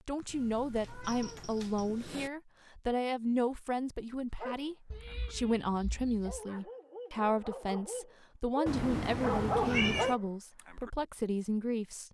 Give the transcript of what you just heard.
Don't you know that I'm alone here? That I have no friends but you and Patty?" She went on tremulously. Tower of defense, the one to whom everybody came with troubles, perplexities, and griefs.